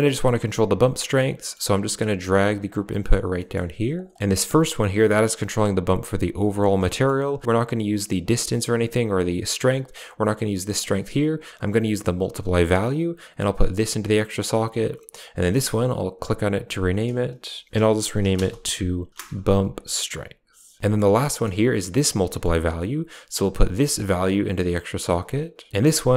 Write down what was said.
I just want to control the bump strengths, so I'm just going to drag the group input right down here. And this first one here, that is controlling the bump for the overall material. We're not going to use the distance or anything, or the strength. We're not going to use this strength here. I'm going to use the multiply value, and I'll put this into the extra socket. And then this one, I'll click on it to rename it, and I'll just rename it to bump strength. And then the last one here is this multiply value. So we'll put this value into the extra socket. And this one,